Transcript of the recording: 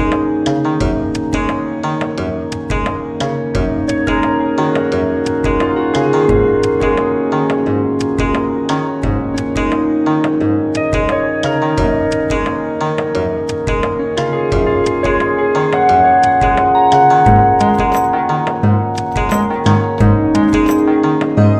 (no speech)